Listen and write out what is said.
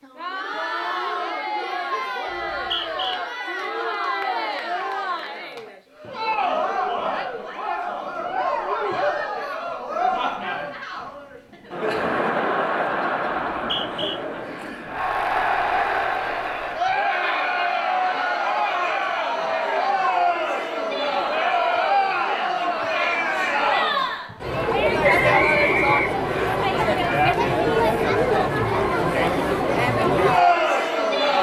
(no speech)